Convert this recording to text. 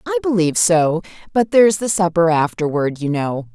I believe so, but there's the supper afterward, you know.